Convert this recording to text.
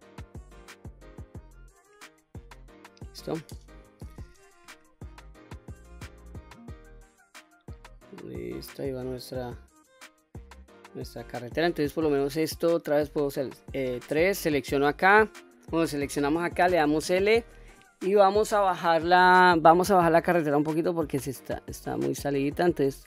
¿Listo? Listo, ahí va nuestra carretera. Entonces por lo menos esto otra vez puedo hacer 3, selecciono acá. Bueno, seleccionamos acá, le damos L y vamos a bajar la carretera un poquito porque está muy salidita. Entonces